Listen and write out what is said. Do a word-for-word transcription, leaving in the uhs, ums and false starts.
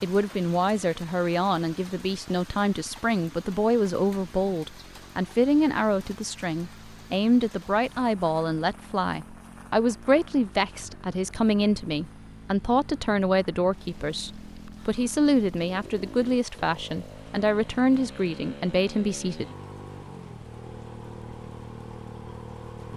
It would have been wiser to hurry on and give the beast no time to spring, but the boy was overbold, and fitting an arrow to the string, aimed at the bright eyeball and let fly. I was greatly vexed at his coming into me, and thought to turn away the doorkeepers, but he saluted me after the goodliest fashion, and I returned his greeting and bade him be seated.